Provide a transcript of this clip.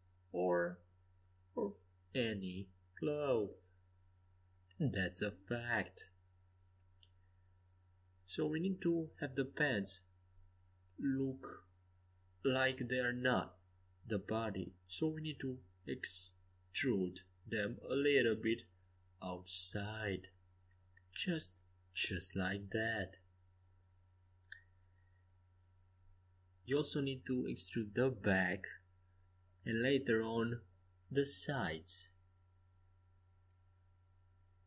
or of any cloth. That's a fact. So we need to have the pants look like they are not the body. So we need to extrude them a little bit outside. Just like that. You also need to extrude the back and later on the sides.